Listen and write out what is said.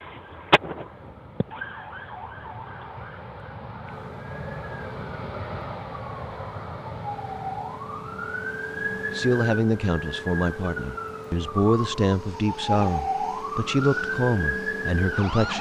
Still having the Countess for my partner, bore the stamp of deep sorrow, but she looked calmer, and her complexion